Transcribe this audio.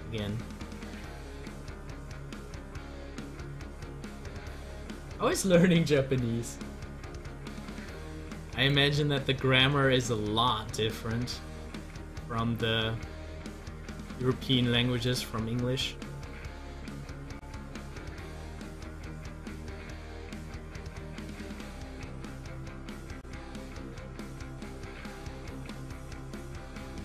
again. How is learning Japanese? I imagine that the grammar is a lot different from the European languages, from English.